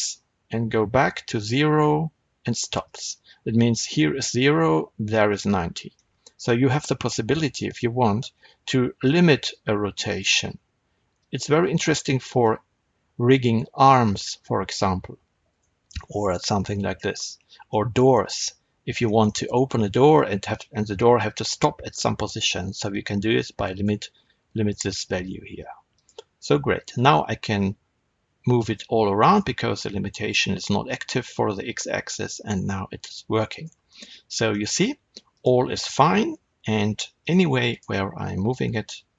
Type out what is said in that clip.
and go back to 0 and stops. It means here is 0, there is 90. So you have the possibility, if you want, to limit a rotation. It's very interesting for rigging arms, for example, or something like this, or doors. If you want to open a door and the door have to stop at some position, so you can do it by limit this value here. So great. Now I can move it all around because the limitation is not active for the x-axis, and now it's working. So you see, all is fine, and anyway where I'm moving it,